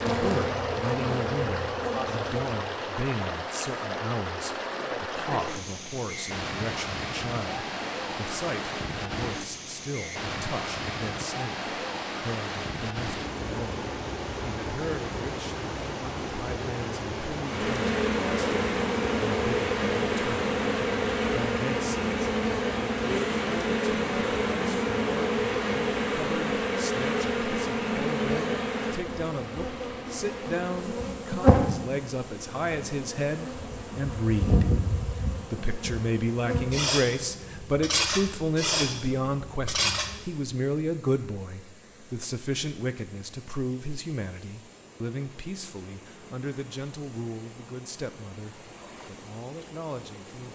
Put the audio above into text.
Or, riding in the winter, a dog baying at certain hours, the cough of a horse in the direction of a child, the sight of the woods still and the touch of a dead snake buried in the boughs of the elm. He had heard of rich and unoccupied lands in Coney County, Boston, no bigger than a little town. Then Ned seized the dog and carried it over to the fireplace floor, open the cupboard, snatch a piece of cornbread, take down a book, sit down, cock his legs up as high as his head, and read. The picture may be lacking in grace, but its truthfulness is beyond question. He was merely a good boy, with sufficient wickedness to prove his humanity, living peacefully under the gentle rule of the good stepmother, but all acknowledging from